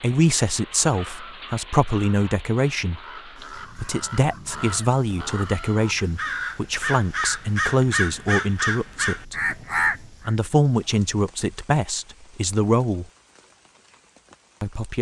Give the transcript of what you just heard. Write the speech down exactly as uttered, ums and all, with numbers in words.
A recess itself has properly no decoration, but its depth gives value to the decoration which flanks, encloses or interrupts it, and the form which interrupts it best is the roll. By popular